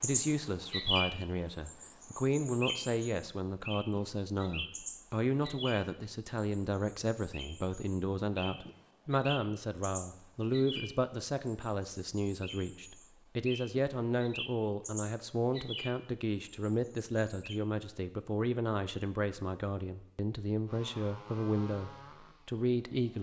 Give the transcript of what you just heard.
"It is useless," replied Henrietta. "The queen will not say yes when the cardinal says no. Are you not aware that this Italian directs everything, both indoors and out?" "Madame," said Raoul, "the Louvre is but the second palace this news has reached. It is as yet unknown to all, and I have sworn to the Count de Guiche to remit this letter to your majesty before even I should embrace my guardian." Into the embrasure of a window, to read eagerly